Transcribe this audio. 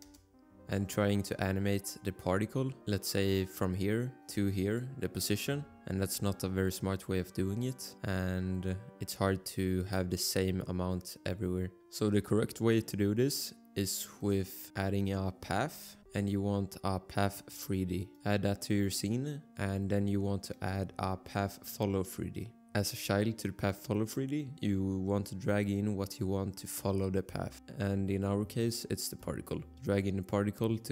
and trying to animate the particle, let's say from here to here, the position, and that's not a very smart way of doing it, and it's hard to have the same amount everywhere. So the correct way to do this is with adding a path, and you want a path 3D. Add that to your scene, and then you want to add a path follow 3D. As a child to the path follow 3D, you want to drag in what you want to follow the path, and in our case it's the particle. Drag in the particle to